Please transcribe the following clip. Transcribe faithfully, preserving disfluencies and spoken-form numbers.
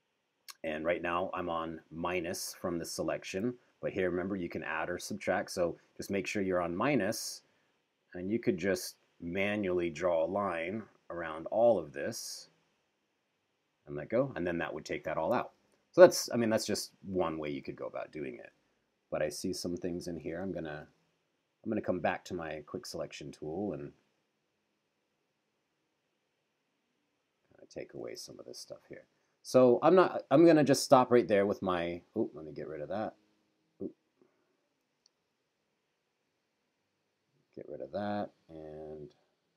And right now I'm on minus from the selection, but here remember you can add or subtract, so just make sure you're on minus, and you could just manually draw a line around all of this and let go, and then that would take that all out. So that's, I mean, that's just one way you could go about doing it. But I see some things in here. I'm gonna I'm gonna come back to my quick selection tool and kind of take away some of this stuff here. So I'm not I'm gonna just stop right there with my, oh, let me get rid of that. Oop. Get rid of that, and